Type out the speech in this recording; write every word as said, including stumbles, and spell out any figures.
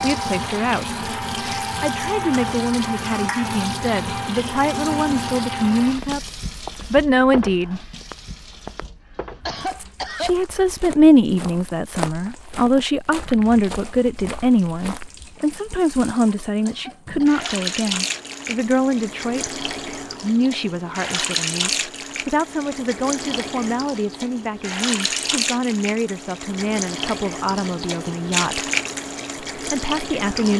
We had placed her out. I tried to make the one into a catty Fifi instead, the quiet little one who filled the communion cup. But no, indeed. She had so spent many evenings that summer, although she often wondered what good it did anyone, and sometimes went home deciding that she could not go again. The girl in Detroit knew she was a heartless little minx. Without so much as the going through the formality of sending back a ring, she'd gone and married herself to a man in a couple of automobiles and a yacht, and passed the afternoon